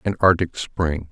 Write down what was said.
and Arctic spring.